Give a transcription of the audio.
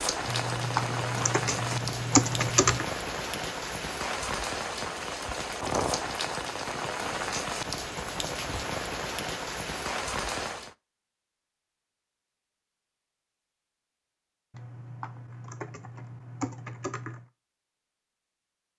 (no speech)